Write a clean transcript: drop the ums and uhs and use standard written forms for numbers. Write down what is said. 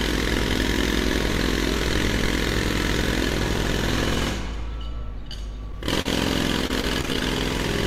(no speech)